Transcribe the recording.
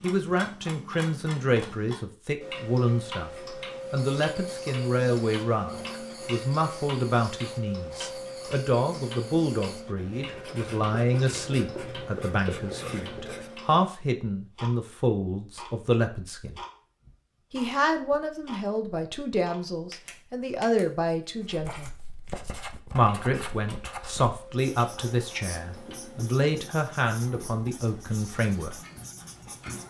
He was wrapped in crimson draperies of thick woolen stuff, and the leopard skin railway rug was muffled about his knees. A dog of the bulldog breed was lying asleep at the banker's feet, half hidden in the folds of the leopard skin. He had one of them held by 2 damsels, and the other by 2 gentle. Margaret went softly up to this chair, and laid her hand upon the oaken framework.